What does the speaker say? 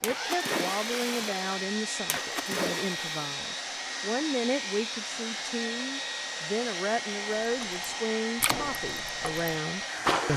It kept wobbling about in the socket he had improvised. 1 minute we could see 2, then a rut in the road would swing Poppy around.